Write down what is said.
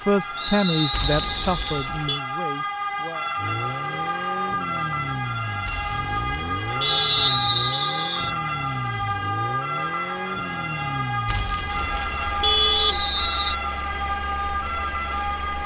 first families that suffered in this way were...